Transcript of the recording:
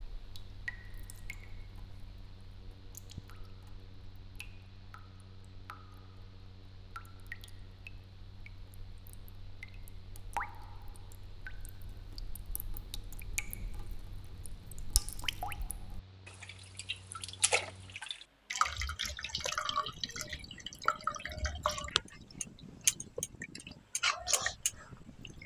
(no speech)